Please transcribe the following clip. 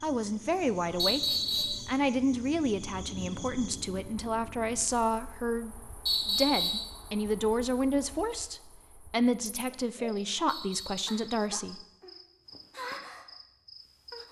I wasn't very wide awake, and I didn't really attach any importance to it until after I saw her dead. Any of the doors or windows forced? And the detective fairly shot these questions at Darcy.